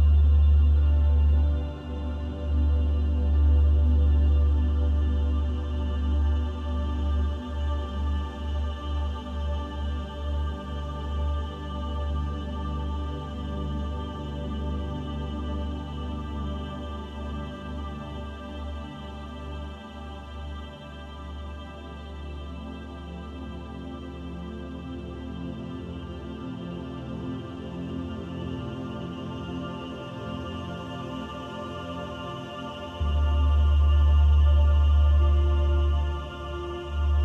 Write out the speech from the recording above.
(no speech)